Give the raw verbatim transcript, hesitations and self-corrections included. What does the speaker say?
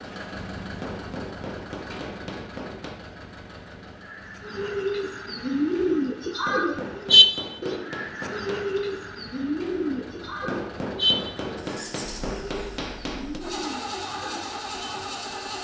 (no speech)